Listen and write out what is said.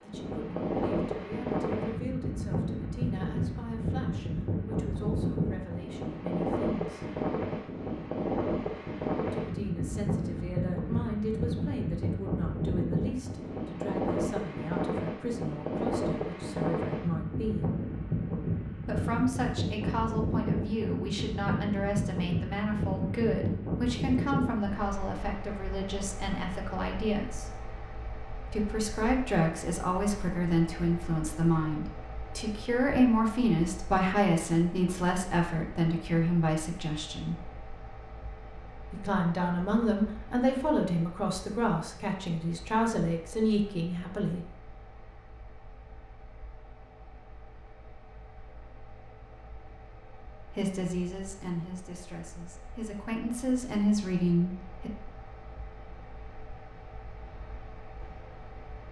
that she could not believe to reality revealed itself to Bettina as by a flash, which was also a revelation of many things. To Bettina's sensitively alert mind, it was plain that it would not do in the least to drag her suddenly out of her prison or cloister, whichsoever it might be. But from such a causal point of view, we should not underestimate the manifold good which can come from the causal effect of religious and ethical ideas. To prescribe drugs is always quicker than to influence the mind. To cure a morphinist by Hyacinth needs less effort than to cure him by suggestion. He climbed down among them, and they followed him across the grass, catching at his trouser legs and yeeking happily. His diseases and his distresses, his acquaintances and his reading,